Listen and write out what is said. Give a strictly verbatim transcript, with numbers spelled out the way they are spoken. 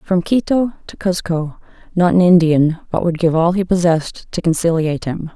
From Quito to Cuzco, not an Indian, but would give all he possessed to conciliate him.